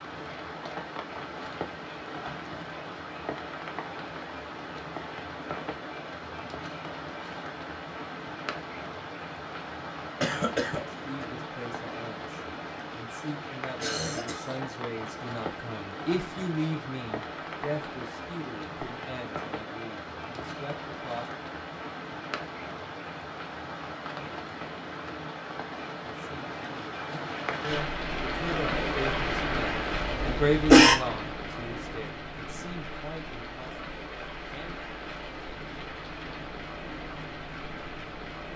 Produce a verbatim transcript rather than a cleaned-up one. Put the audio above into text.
Sun's rays do not come. If you leave me, death will speedily put an end to my grief. He swept across the and bravely went on to his day. It seemed quite impossible.